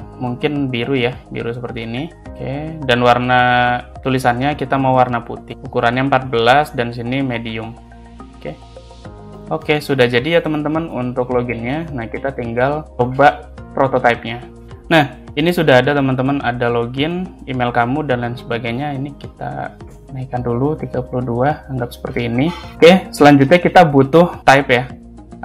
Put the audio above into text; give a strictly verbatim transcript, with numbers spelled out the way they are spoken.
mungkin biru ya, biru seperti ini. Oke, dan warna tulisannya kita mau warna putih. Ukurannya empat belas dan sini medium. Oke. Oke, sudah jadi ya teman-teman untuk loginnya. Nah, kita tinggal coba prototipenya. Nah, ini sudah ada teman-teman, ada login, email kamu dan lain sebagainya. Ini kita naikkan dulu tiga puluh dua, anggap seperti ini. Oke, selanjutnya kita butuh type ya.